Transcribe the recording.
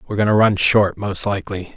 We're going to run short, most likely.